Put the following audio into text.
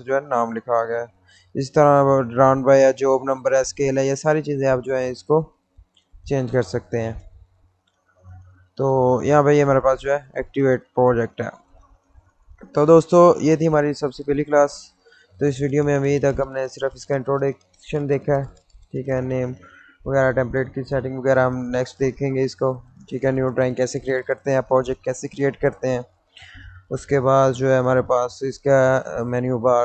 जो है नाम लिखा गया है। इस तरह राउंड बाय या जॉब नंबर है, स्केल है, ये सारी चीज़ें आप जो है इसको चेंज कर सकते हैं। तो यहाँ पे ये मेरे पास जो है एक्टिवेट प्रोजेक्ट है। तो दोस्तों ये थी हमारी सबसे पहली क्लास। तो इस वीडियो में अभी तक हमने सिर्फ इसका इंट्रोडक्शन देखा है, ठीक है, नेम वगैरह, टेम्पलेट की सेटिंग वगैरह हम नेक्स्ट देखेंगे इसको, ठीक है, न्यू ड्राइंग कैसे क्रिएट करते हैं, प्रोजेक्ट कैसे क्रिएट करते हैं। उसके बाद जो है हमारे पास इसका मेन्यू बार